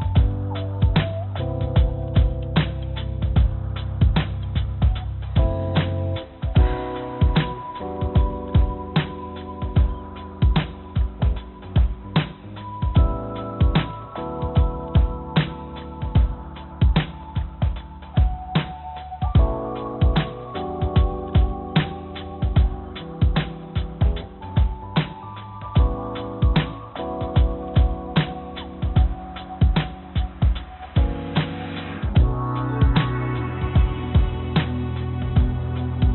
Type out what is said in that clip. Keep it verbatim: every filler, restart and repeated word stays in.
(no speech)